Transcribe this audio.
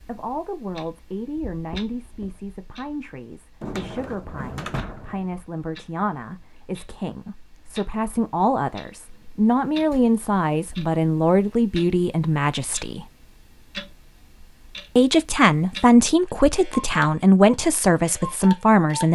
Of all the world's 80 or 90 species of pine trees, the sugar pine, Pinus lambertiana, is king, surpassing all others, not merely in size, but in lordly beauty and majesty. Age of 10, Fantine quitted the town and went to service with some farmers in